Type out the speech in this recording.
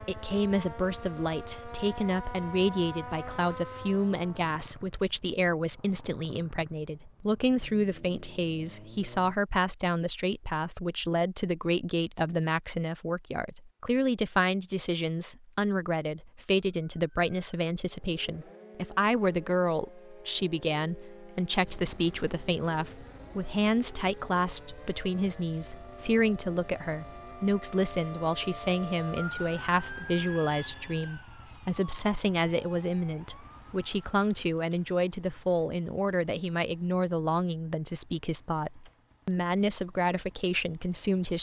It came as a burst of light, taken up and radiated by clouds of fume and gas with which the air was instantly impregnated. Looking through the faint haze, he saw her pass down the straight path which led to the great gate of the Maxineff workyard. Clearly defined decisions, unregretted, faded into the brightness of anticipation. "If I were the girl," she began, and checked the speech with a faint laugh. With hands tight clasped between his knees, fearing to look at her, Noakes listened while she sang him into a half-visualized dream, as obsessing as it was imminent, which he clung to and enjoyed to the full in order that he might ignore the longing than to speak his thought. The madness of gratification consumed his